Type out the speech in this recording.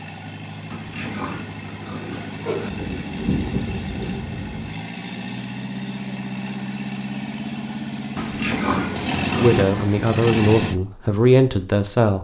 Widow and the other in Norton have re-entered their cell.